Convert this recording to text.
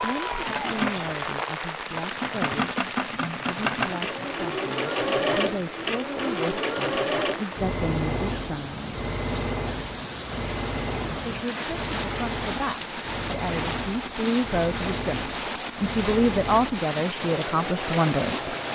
One peculiarity of his black clothes and of his black stockings, be they silver or worsted, is that they never shine. So she had shifted the front to the back. She added a deep blue bow to the skirt, and she believed that altogether she had accomplished wonders.